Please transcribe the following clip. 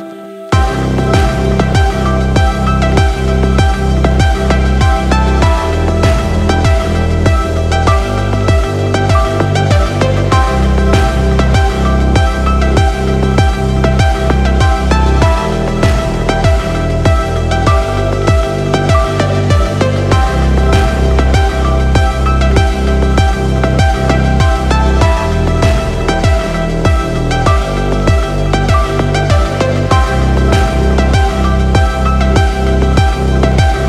(no speech)